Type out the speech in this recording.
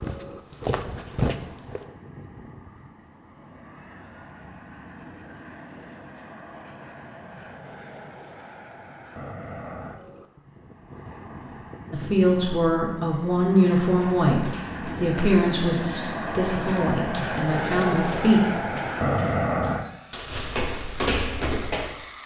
The fields were of one uniform white. The appearance was discolored, and I found my feet.